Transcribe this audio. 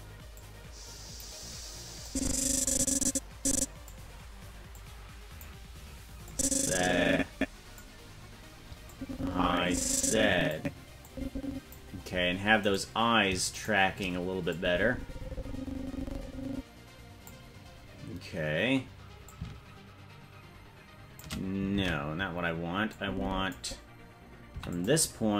I said. Okay, and have those eyes tracking a little bit better. Okay. No, not what I want. I want from this point